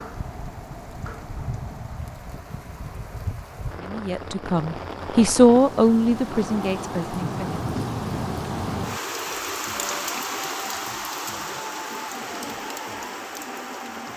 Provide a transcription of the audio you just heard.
Yet to come. He saw only the prison gates opening for him.